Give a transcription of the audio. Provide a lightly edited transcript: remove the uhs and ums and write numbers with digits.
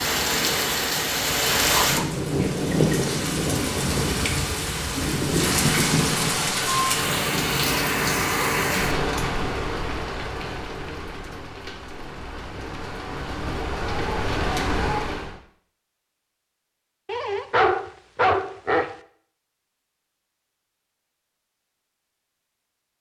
(no speech)